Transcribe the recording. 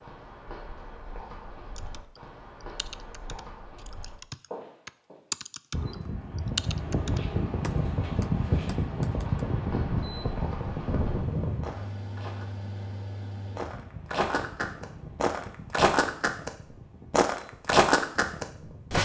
(no speech)